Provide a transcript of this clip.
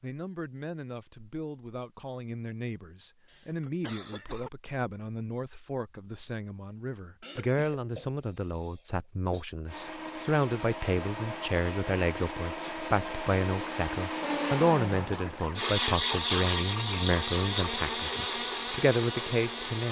They numbered men enough to build without calling in their neighbors, and immediately put up a cabin on the North Fork of the Sangamon River. The girl on the summit of the lode sat motionless, surrounded by tables and chairs with her legs upwards, backed by an oak settle, and ornamented in front by pots of geraniums, merkels and cactuses, together with a caged canary.